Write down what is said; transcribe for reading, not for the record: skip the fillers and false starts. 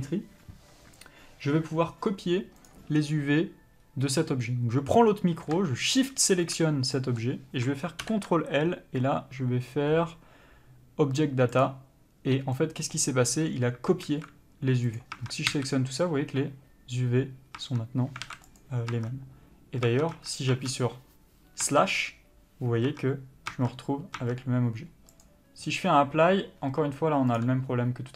je vais pouvoir copier les UV de cet objet. Donc je prends l'autre micro, je Shift sélectionne cet objet, et je vais faire CTRL-L, et là je vais faire Object Data, et en fait qu'est-ce qui s'est passé? Il a copié les UV. Donc si je sélectionne tout ça, vous voyez que les UV sont maintenant les mêmes. Et d'ailleurs, si j'appuie sur Slash, vous voyez que je me retrouve avec le même objet. Si je fais un Apply, encore une fois, là on a le même problème que tout